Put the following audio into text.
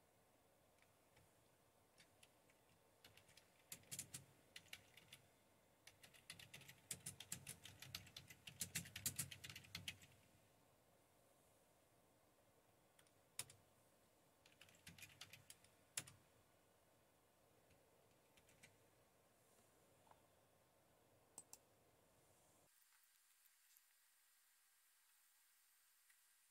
(no speech)